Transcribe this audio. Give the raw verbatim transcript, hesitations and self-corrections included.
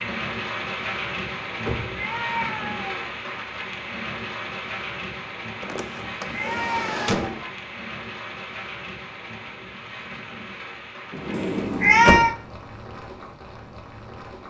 (no speech)